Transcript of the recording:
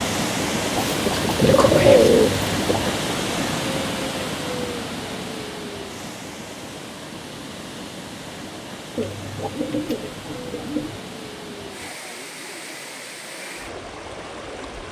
(no speech)